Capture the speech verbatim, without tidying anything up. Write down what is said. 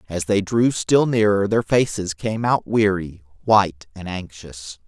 As they drew still nearer, their faces came out weary, white, and anxious.